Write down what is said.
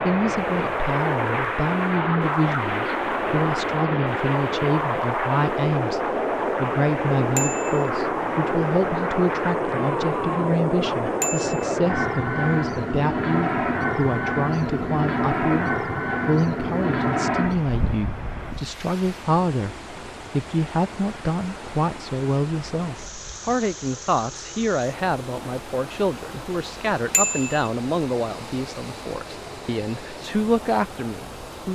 There is a great power in a body of individuals who are struggling for the achievement of high aims, a great magnetic force which will help you to attract the object of your ambition, the success of those about you who are trying to climb upward will encourage and stimulate you to struggle harder if you have not done quite so well yourself. Heartaching thoughts here I had about my poor children, who were scattered up and down among the wild beasts of the forest, and to look after me,